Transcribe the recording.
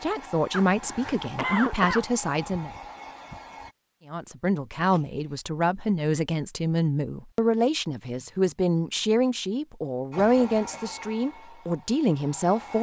Jack thought she might speak again, and he patted her sides and neck. Aunt Brindle Cow Maid was to rub her nose against him and moo. A relation of his who has been shearing sheep, or rowing against the stream, or dealing himself for